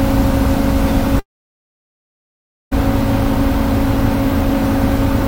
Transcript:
(no speech)